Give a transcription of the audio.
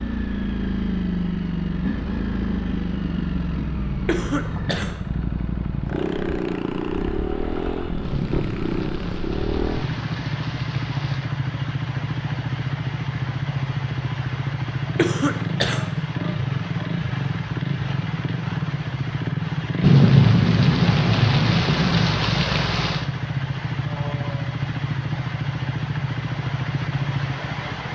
(no speech)